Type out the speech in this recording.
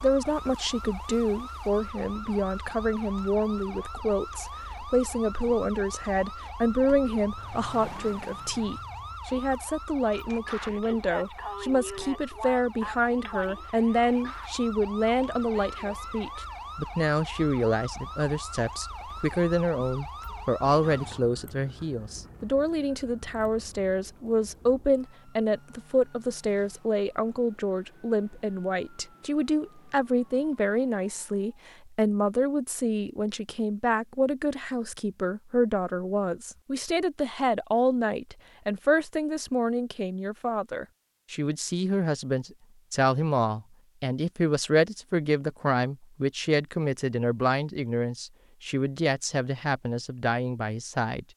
There was not much she could do for him beyond covering him warmly with quilts, placing a pillow under his head, and brewing him a hot drink of tea. She had set the light in the kitchen window. She must keep it fair behind her, and then she would land on the lighthouse beach. But now she realized that other steps, quicker than her own, were already close at her heels. The door leading to the tower stairs was open, and at the foot of the stairs lay Uncle George, limp and white. She would do everything very nicely, and Mother would see when she came back what a good housekeeper her daughter was. We stayed at the head all night, and first thing this morning came your father. She would see her husband, tell him all, and if he was ready to forgive the crime which she had committed in her blind ignorance, she would yet have the happiness of dying by his side.